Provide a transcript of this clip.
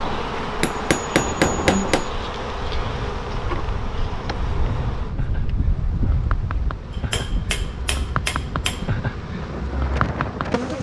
(no speech)